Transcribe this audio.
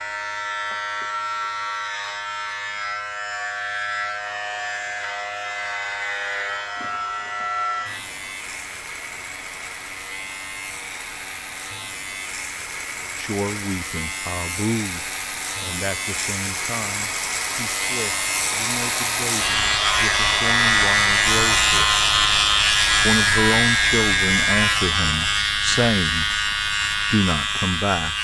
Sure weeping, boo, and at the same time, he slipped the naked baby with the thorny wild rosebud, one of her own children, after him, saying, "Do not come back."